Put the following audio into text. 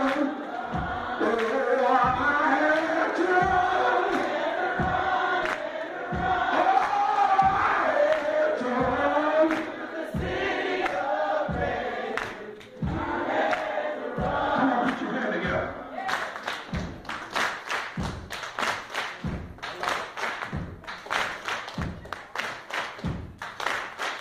(no speech)